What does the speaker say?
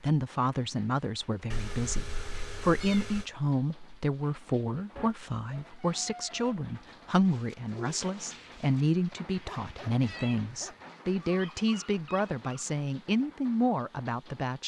then the fathers and mothers were very busy, for in each home there were 4 or 5 or 6 children, hungry and restless, and needing to be taught many things. They dared tease Big Brother by saying anything more about the bachelor.